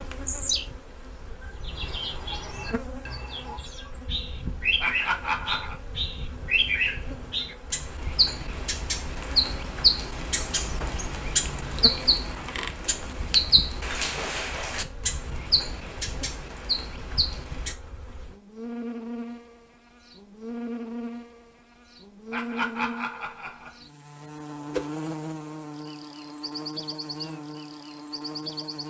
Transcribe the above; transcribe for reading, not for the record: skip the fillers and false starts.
(no speech)